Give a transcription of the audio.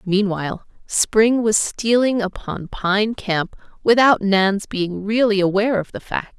Meanwhile, Spring was stealing upon Pine Camp without Nan's being really aware of the fact.